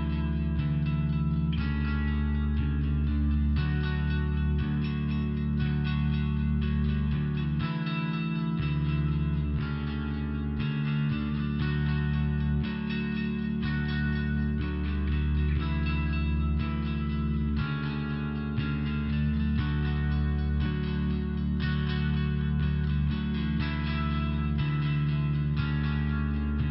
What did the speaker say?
(no speech)